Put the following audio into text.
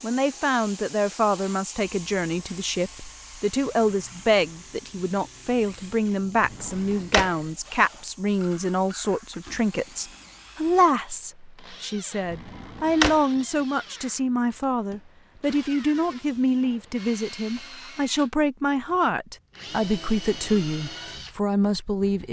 When they found that their father must take a journey to the ship, the two eldest begged that he would not fail to bring them back some new gowns, caps, rings, and all sorts of trinkets. "Alas," she said, "I long so much to see my father, that if you do not give me leave to visit him, I shall break my heart." "I bequeath it to you, for I must believe